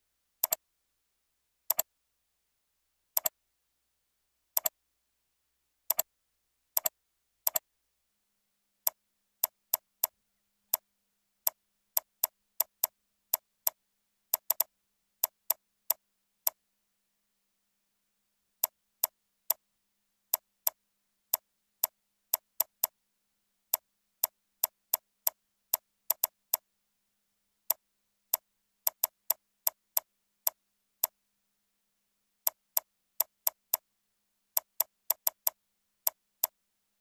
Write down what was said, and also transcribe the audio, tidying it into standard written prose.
(no speech)